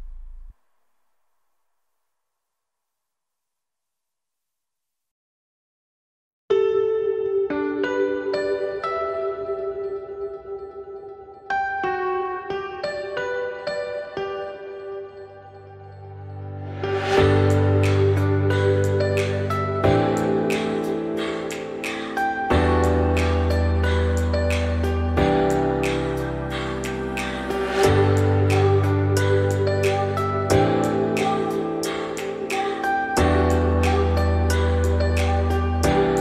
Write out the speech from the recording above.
(no speech)